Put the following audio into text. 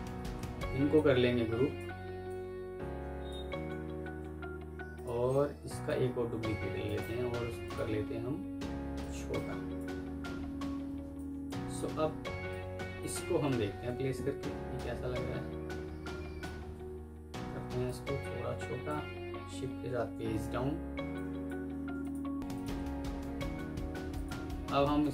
इनको कर लेंगे ग्रुप और इसका एक और डुप्लीकेट ले लेते हैं और उसको कर लेते हैं हम छोटा। सो अब इसको हम देखते हैं प्लेस करके कैसा लग रहा है। करते हैं इसको थोड़ा छोटा, शिफ्ट के साथ पेज डाउन। अब हम